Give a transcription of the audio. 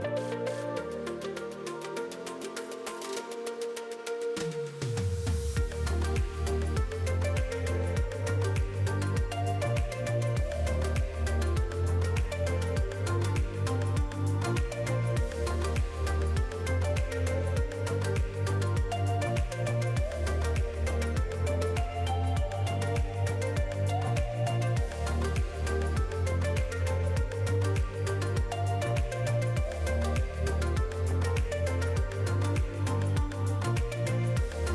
(no speech)